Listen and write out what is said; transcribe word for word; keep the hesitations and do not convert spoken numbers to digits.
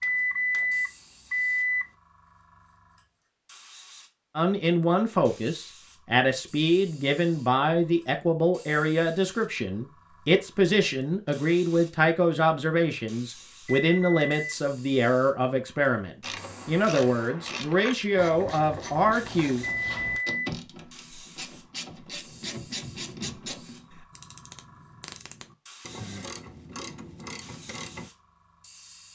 Done in one focus at a speed given by the equable area description, its position agreed with Tycho's observations within the limits of the error of experiment. In other words, the ratio of R Q